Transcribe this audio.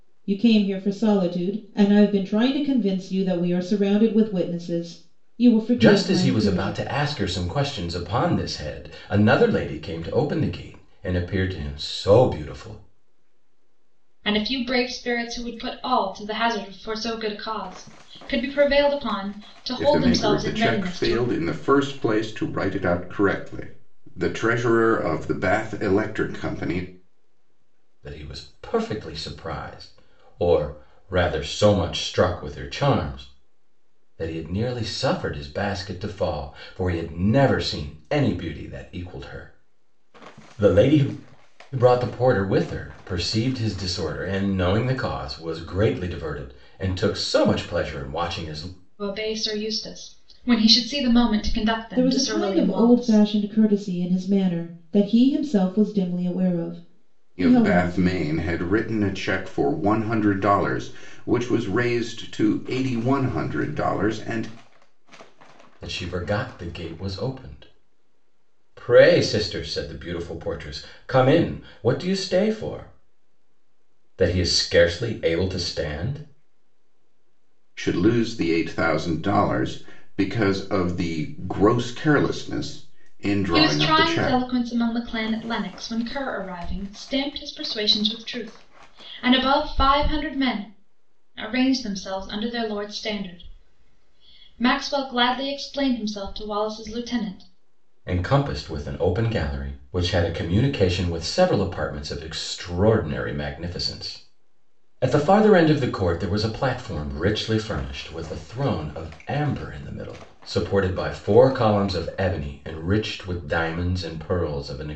You came here for solitude, and I've been trying to convince you that we are surrounded with witnesses. You will forgive me. Just as he was about to ask her some questions upon this head, another lady came to open the gate and appeared to him so beautiful. And a few brave spirits who would put all to the hazard for so good a cause could be prevailed upon to hold themselves in readiness. If the maker of the check failed in the first place to write it out correctly, the treasurer of the Bath Electric Company, that he was perfectly surprised, or rather so much struck with her charms, that he had nearly suffered his basket to fall, for he had never seen any beauty that equaled her. The lady who brought the porter with her perceived his disorder, and knowing the cause, was greatly diverted, and took so much pleasure in watching his obey Sir Eustace, when he should see the moment to conduct them. There was a kind of old-fashioned courtesy in his manner that he himself was dimly aware of. Of Bath, Maine, had written a check for $100, which was raised to $8,100, and that she forgot the gate was opened. "Pray, sister," said the beautiful portress, "come in. What do you stay for?" That he is scarcely able to stand? Should lose the $8,000 because of the gross carelessness in drawing up the check. He was trying his eloquence among the clan at Lennox when Kerr, arriving, stamped his persuasions with truth, and above 500 men arranged themselves under their lord's standard. Maxwell gladly explained himself to Wallace's lieutenant. Encompassed with an open gallery, which had a communication with several apartments of extraordinary magnificence. At the farther end of the court there was a platform richly furnished, with a throne of amber in the middle, supported by 4 columns of ebony enriched with diamonds and pearls of an